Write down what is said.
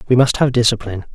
We must have discipline.